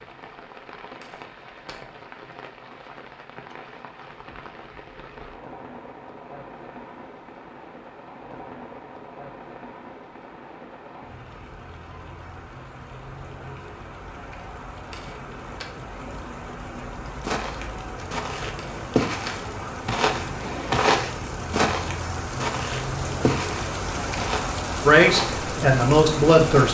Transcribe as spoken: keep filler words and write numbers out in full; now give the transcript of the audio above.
Race and the most bloodthirsty.